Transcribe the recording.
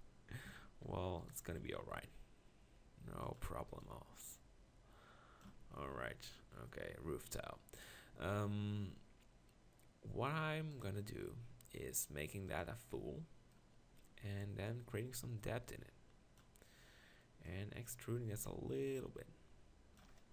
Well, it's gonna be alright. No problemos. Alright, okay, roof tile. What I'm gonna do is making that a full and then creating some depth in it and extruding this a little bit.